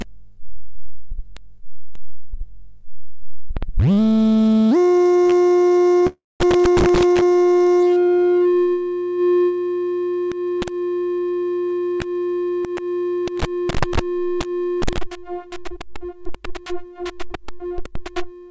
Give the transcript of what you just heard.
(no speech)